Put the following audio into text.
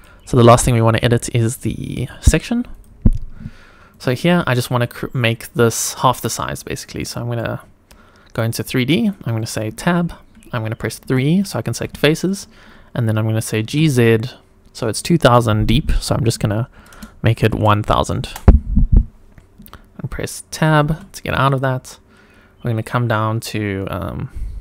So the last thing we want to edit is the section. So here I just want to make this half the size basically. So I'm going to go into 3D. I'm going to say tab. I'm going to press 3 so I can select faces. And then I'm going to say GZ. So it's 2000 deep. So I'm just going to make it 1000. And press tab to get out of that. We're going to come down to